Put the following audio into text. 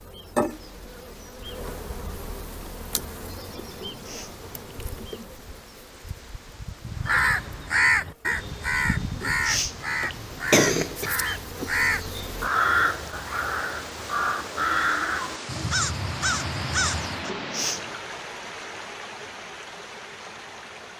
(no speech)